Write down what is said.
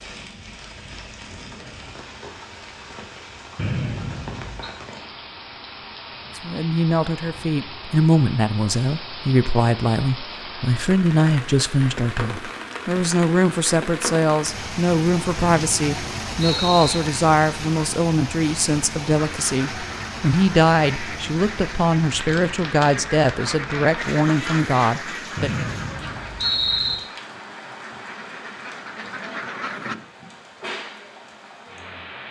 He knelt at her feet. "In a moment, mademoiselle," he replied lightly. "My friend and I have just finished our talk." There was no room for separate cells, no room for privacy, no cause or desire for the most elementary sense of delicacy. When he died, she looked upon her spiritual guide's death as a direct warning from God that